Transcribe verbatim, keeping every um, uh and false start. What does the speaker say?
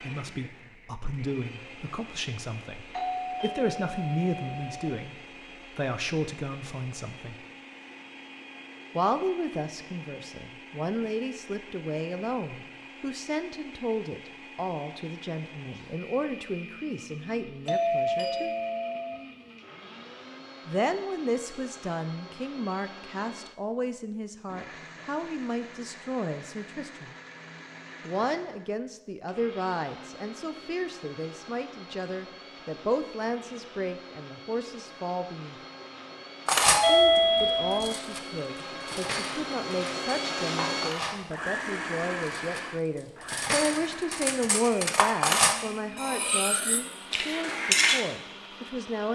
They must be up and doing, accomplishing something. If there is nothing near them that needs doing, they are sure to go and find something. While they were thus conversing, one lady slipped away alone, who sent and told it all to the gentlemen, in order to increase and heighten their pleasure too. Then when this was done, King Mark cast always in his heart how he might destroy Sir Tristram. One against the other rides, and so fiercely they smite each other that both lances break and the horses fall beneath. She did all she could, but she could not make such demonstration but that her joy was yet greater. So I wish to say no more of that, for my heart draws me towards the court, which was now